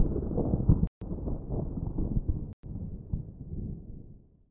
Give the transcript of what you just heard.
(no speech)